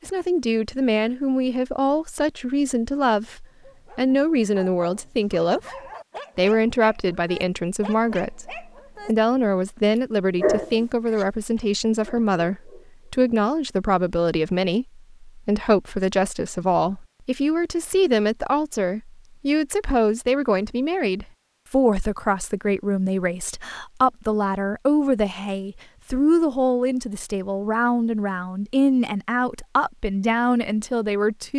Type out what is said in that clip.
is nothing due to the man whom we have all such reason to love, and no reason in the world to think ill of." They were interrupted by the entrance of Margaret, and Elinor was then at liberty to think over the representations of her mother, to acknowledge the probability of many, and hope for the justice of all. "If you were to see them at the altar, you would suppose they were going to be married." Forth across the great room they raced, up the ladder, over the hay, through the hole into the stable, round and round, in and out, up and down, until they were too